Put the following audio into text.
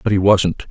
but he wasn't.